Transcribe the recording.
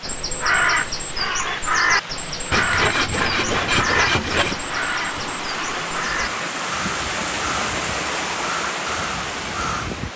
(no speech)